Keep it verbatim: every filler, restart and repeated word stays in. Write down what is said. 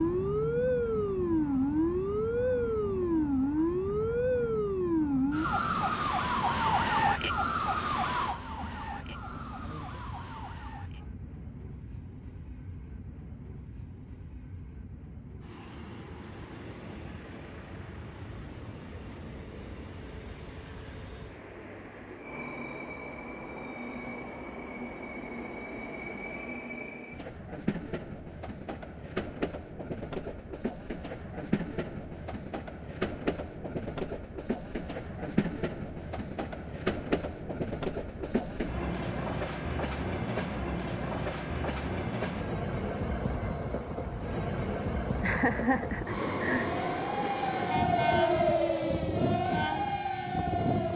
(no speech)